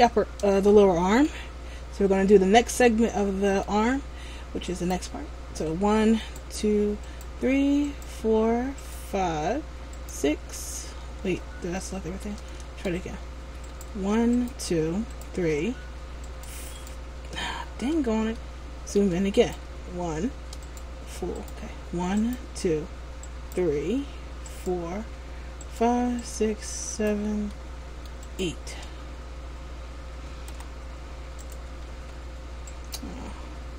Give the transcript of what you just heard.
the lower arm. So we're going to do the next segment of the arm, which is the next part. So 1, 2, 3, 4, 5, 6. Wait, did I select everything? Try it again. 1, 2, 3. Dang on it. Zoom in again. 1, 4. Okay. 1, 2, 3, 4, 5, 6, 7, 8.